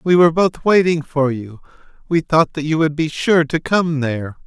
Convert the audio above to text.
We were both waiting for you. We thought that you would be sure to come there."